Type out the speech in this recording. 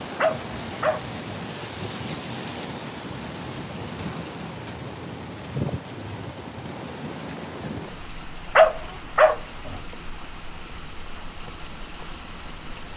(no speech)